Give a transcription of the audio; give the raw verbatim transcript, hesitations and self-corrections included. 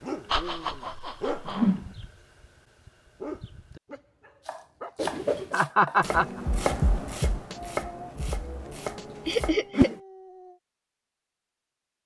(no speech)